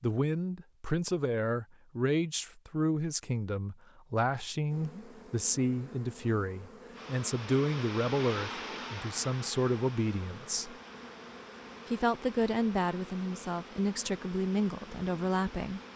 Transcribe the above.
The wind, prince of air, raged through his kingdom, lashing the sea into fury, and subduing the rebel earth into some sort of obedience. He felt the good and bad within himself inextricably mingled and overlapping.